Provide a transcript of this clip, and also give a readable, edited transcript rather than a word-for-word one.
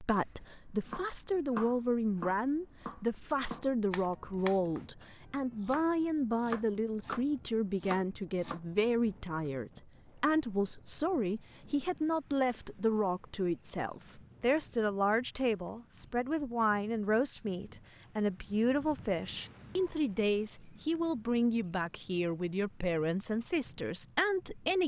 But the faster the Wolverine ran, the faster the rock rolled, and by the little creature began to get very tired, and was sorry he had not left the rock to itself. There stood a large table, spread with wine and roast meat, and a beautiful fish. In 3 days he will bring you back here with your parents and sisters, and any